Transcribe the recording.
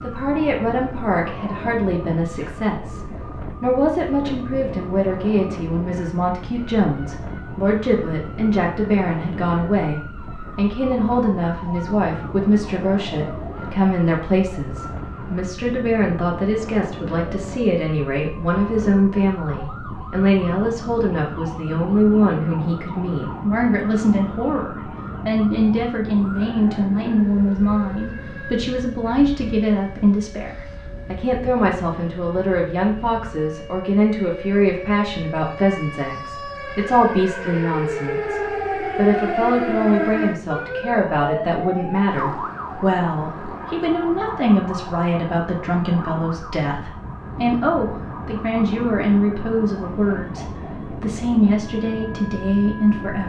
The party at Rudham Park had hardly been a success, nor was it much improved in wit or gaiety when Mrs. Montacute Jones, Lord Giblet, and Jack De Baron had gone away, and Canon Holdenough and his wife, with Mr. Groschut, had come in their places. Mr. De Baron thought that his guest would like to see at any rate one of his own family, and Lady Alice Holdenough was the only one whom he could meet. Margaret listened in horror, and endeavored in vain to enlighten the woman's mind, but she was obliged to give it up in despair. I can't throw myself into a litter of young foxes, or get into a fury of passion about pheasants' eggs. It's all beastly nonsense. But if a fellow could only bring himself to care about it, that wouldn't matter. Well, he would know nothing of this riot about the drunken fellow's death. And the grandeur and repose of the words, the same yesterday, today, and forever.